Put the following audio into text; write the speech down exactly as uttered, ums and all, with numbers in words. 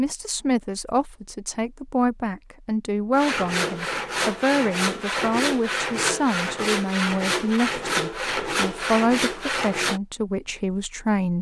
Mister Smithers offered to take the boy back and do well by him, averring that the father wished his son to remain where he left him, and follow the profession to which he was trained.